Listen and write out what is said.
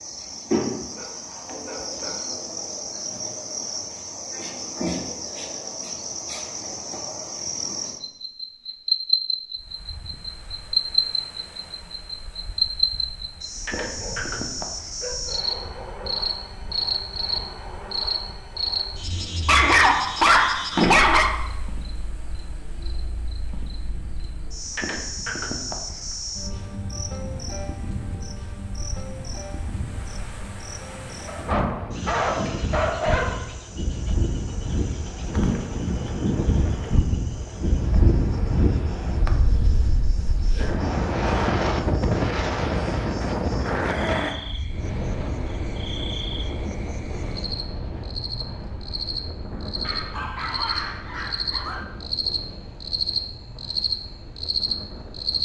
(no speech)